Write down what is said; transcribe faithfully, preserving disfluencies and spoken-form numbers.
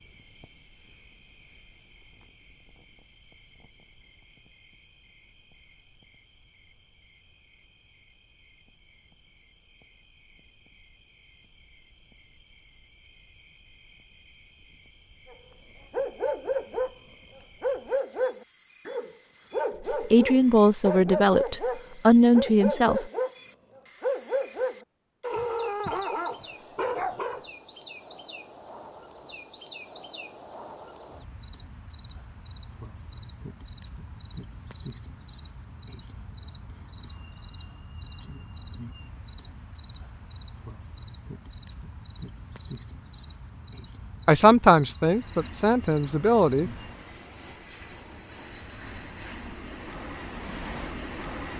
Adrian Bolsover developed, unknown to himself. I sometimes think that Santan's ability